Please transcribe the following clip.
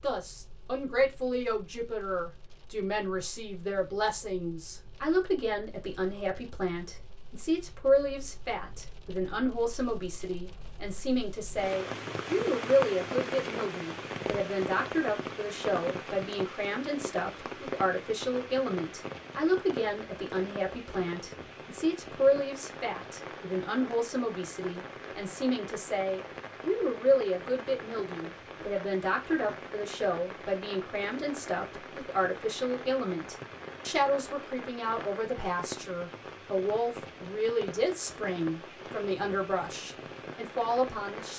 Thus, ungratefully, O Jupiter, do men receive their blessings. I looked again at the unhappy plant, and see its poor leaves fat, with an unwholesome obesity, and seeming to say, "You were really a good bit movie, but have been doctored up for the show by being crammed and stuffed with artificial aliment." I looked again at the unhappy plant, and see its poor leaves fat, with an unwholesome obesity, and seeming to say, "You were really a good bit mildew, but have been doctored up for the show by being crammed and stuffed with artificial aliment." Shadows were creeping out over the pasture. A wolf really did spring from the underbrush and fall upon its